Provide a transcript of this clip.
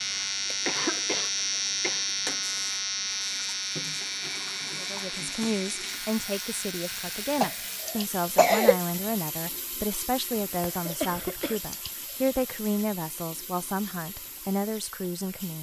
With his canoes and take the city of Cartagena, themselves at one island or another, but especially at those on the south of Cuba. Here they careen their vessels, while some hunt, and others cruise in canoes.